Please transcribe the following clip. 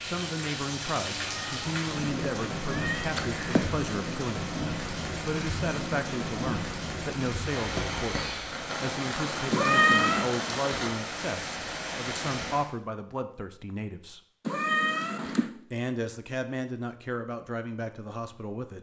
Some of the neighboring tribes continually endeavor to purchase captives for the pleasure of killing them, but it is satisfactory to learn that no sales are recorded, as the anticipated ransom is always largely in excess of the sums offered by the bloodthirsty natives. And as the cabman did not care about driving back to the hospital with it,